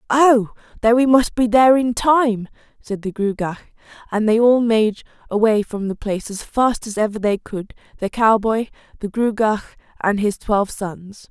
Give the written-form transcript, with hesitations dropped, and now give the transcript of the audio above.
"Oh, then we must be there in time," said the Gruagach, and they all made away from the place as fast as ever they could, the cowboy, the Gruagach, and his 12 sons.